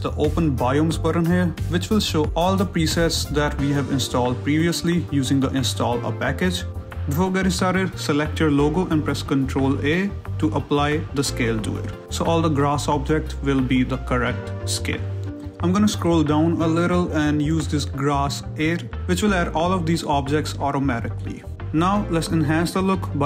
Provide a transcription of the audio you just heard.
the open biomes button here, which will show all the presets that we have installed previously using the install a package. Before getting started, select your logo and press Ctrl A to apply the scale to it. So all the grass object will be the correct scale. I'm gonna scroll down a little and use this grass air, which will add all of these objects automatically. Now let's enhance the look by